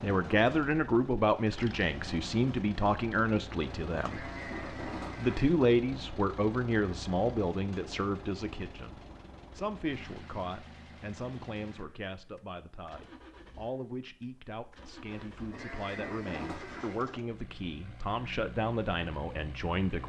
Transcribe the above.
They were gathered in a group about Mr. Jenks, who seemed to be talking earnestly to them. The two ladies were over near the small building that served as a kitchen. Some fish were caught, and some clams were cast up by the tide, all of which eked out the scanty food supply that remained. After working of the key, Tom shut down the dynamo and joined the group.